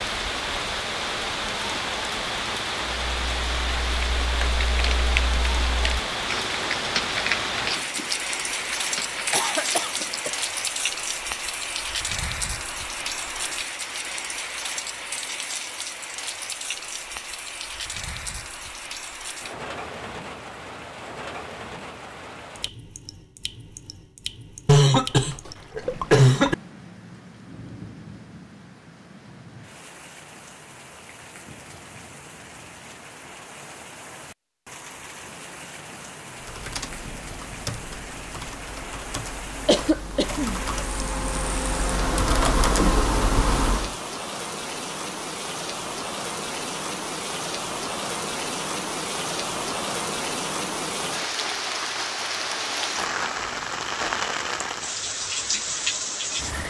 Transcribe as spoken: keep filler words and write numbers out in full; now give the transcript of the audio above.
(no speech)